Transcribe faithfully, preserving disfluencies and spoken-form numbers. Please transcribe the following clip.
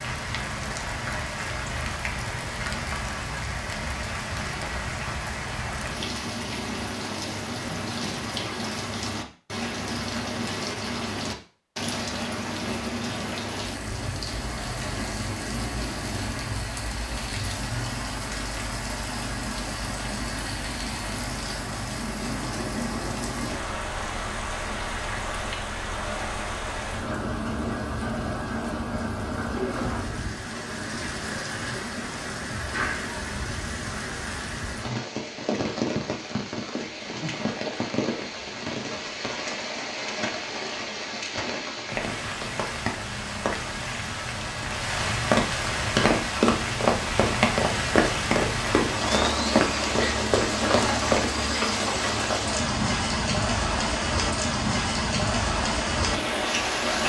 (no speech)